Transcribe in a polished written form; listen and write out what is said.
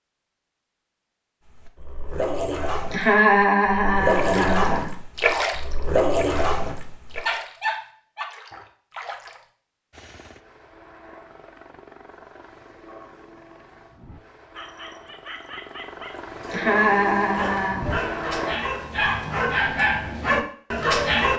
(no speech)